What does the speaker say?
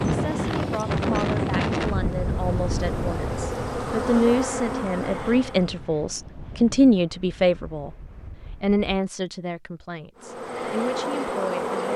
Necessity brought the father back to London almost at once, but the news sent him at brief intervals continued to be favorable, and in answer to their complaints, in which he employed